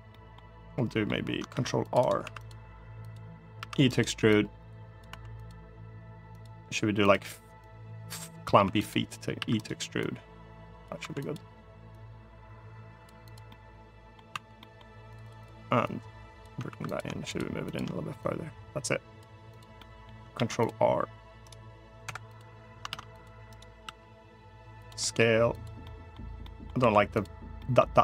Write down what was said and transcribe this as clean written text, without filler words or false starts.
We'll do maybe Control R. E to extrude. Should we do like clumpy feet to E to extrude? That should be good. And bring that in. Should we move it in a little bit further? That's it. Control R. Scale. I don't like that